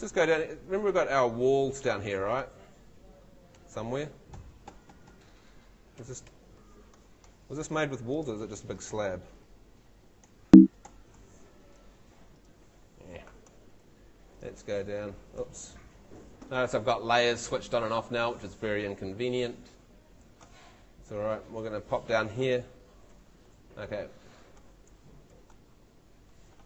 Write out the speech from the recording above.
Just go down. Remember, we've got our walls down here, right? Somewhere. Was this made with walls, or is it just a big slab? Yeah. Let's go down. Oops. Notice I've got layers switched on and off now, which is very inconvenient. It's all right. We're going to pop down here. Okay.